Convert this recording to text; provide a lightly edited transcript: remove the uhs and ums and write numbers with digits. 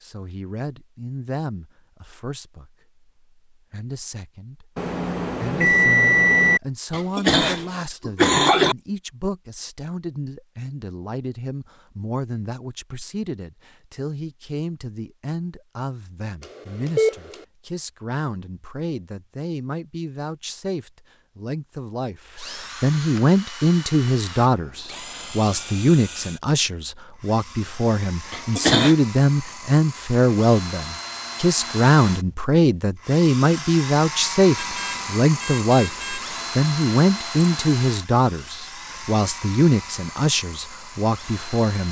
So he read in them a first book, and a second, and a third, and so on to the last of them, and each book astounded and delighted him more than that which preceded it, till he came to the end of them. The minister kissed ground and prayed that they might be vouchsafed length of life. Then he went into his daughters, whilst the eunuchs and ushers walked before him, and saluted them and farewelled them, kissed ground and prayed that they might be vouchsafed length of life. Then he went into his daughters, whilst the eunuchs and ushers walked before him,